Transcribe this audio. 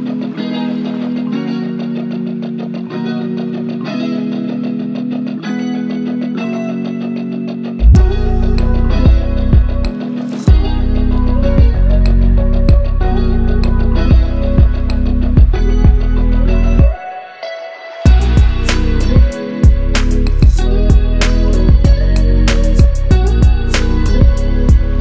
(no speech)